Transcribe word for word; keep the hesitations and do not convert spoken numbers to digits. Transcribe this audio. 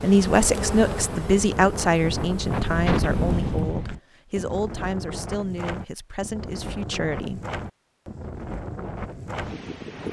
And these Wessex nooks, the busy outsiders, ancient times are only old. His old times are still new, his present is futurity.